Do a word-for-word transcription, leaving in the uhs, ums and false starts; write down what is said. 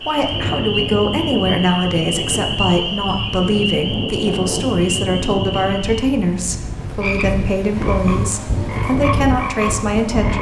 Why, how do we go anywhere nowadays except by not believing the evil stories that are told of our entertainers? Fully then paid employees, and they cannot trace my intentions.